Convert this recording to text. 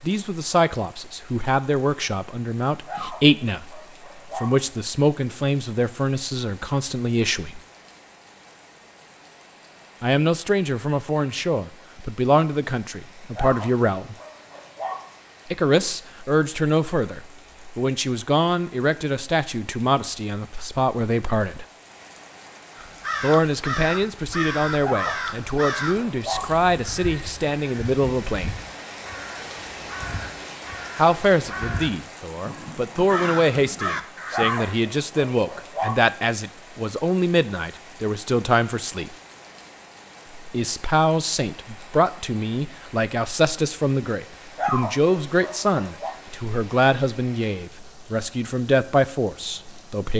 These were the Cyclopses, who had their workshop under Mount Aetna, from which the smoke and flames of their furnaces are constantly issuing. I am no stranger from a foreign shore, but belong to the country, a part of your realm." Icarus urged her no further, but when she was gone, erected a statue to Modesty on the spot where they parted. Thor and his companions proceeded on their way, and towards noon descried a city standing in the middle of a plain. "How fares it with thee, Thor?" But Thor went away hastily, saying that he had just then woke, and that as it was only midnight, there was still time for sleep. "Is Pau's saint brought to me like Alcestis from the grave, whom Jove's great son to her glad husband gave, rescued from death by force, though paid